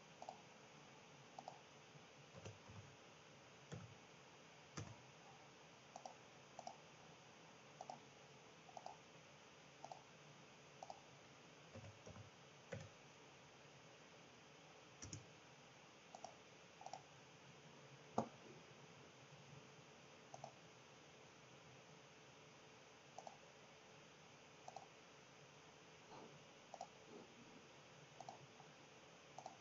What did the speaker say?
(no speech)